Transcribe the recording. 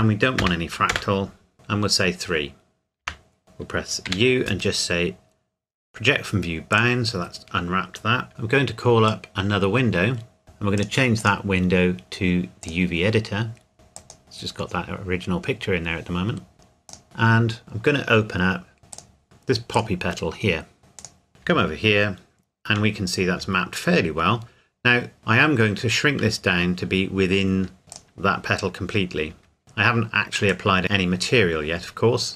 and we don't want any fractal, and we'll say 3. We'll press U and just say project from view bound, so that's unwrapped that. I'm going to call up another window, and we're going to change that window to the UV editor. It's just got that original picture in there at the moment. And I'm going to open up this poppy petal here. Come over here, and we can see that's mapped fairly well. Now, I am going to shrink this down to be within that petal completely. I haven't actually applied any material yet, of course.